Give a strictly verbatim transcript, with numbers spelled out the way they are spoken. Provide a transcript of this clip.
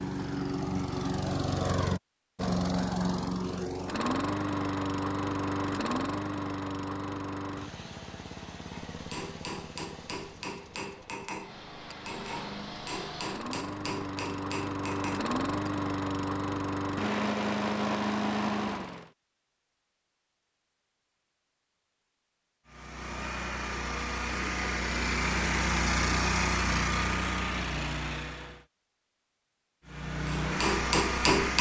(no speech)